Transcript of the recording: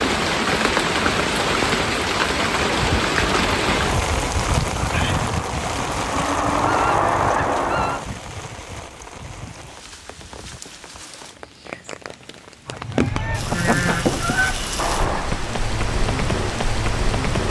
(no speech)